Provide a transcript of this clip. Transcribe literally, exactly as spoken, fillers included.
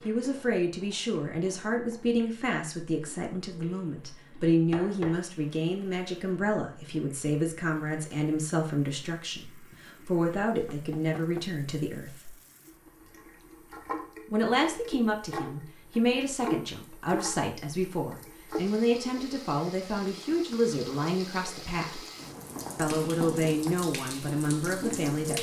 He was afraid, to be sure, and his heart was beating fast with the excitement of the moment, but he knew he must regain the magic umbrella if he would save his comrades and himself from destruction, for without it they could never return to the earth. When at last they came up to him, he made a second jump, out of sight as before, and when they attempted to follow, they found a huge lizard lying across the path. The fellow would obey no one but a member of the family that